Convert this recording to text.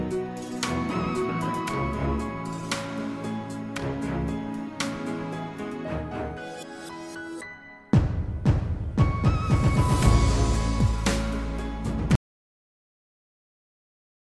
(no speech)